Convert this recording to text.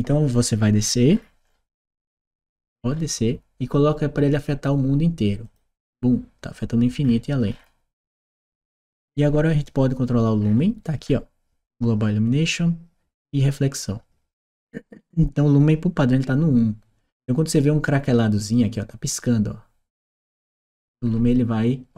Então você vai descer. Pode descer. E coloca para ele afetar o mundo inteiro. Bum, tá afetando o infinito e além. E agora a gente pode controlar o lumen. Tá aqui, ó. Global Illumination e reflexão. Então o lumen por padrão ele tá no 1. Então quando você vê um craqueladozinho aqui, ó, tá piscando, ó. O lumen ele vai